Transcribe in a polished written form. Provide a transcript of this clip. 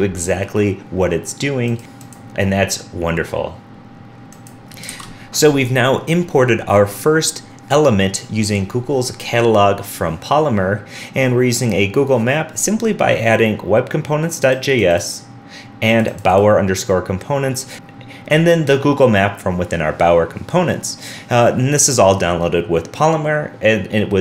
exactly what it's doing, and that's wonderful. So we've now imported our first element using Google's catalog from Polymer, and we're using a Google map simply by adding webcomponents.js and Bower_components, and then the Google map from within our Bower components. And this is all downloaded with Polymer, and it was